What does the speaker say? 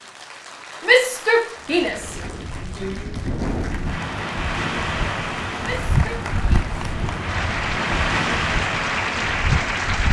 Mr. Penis.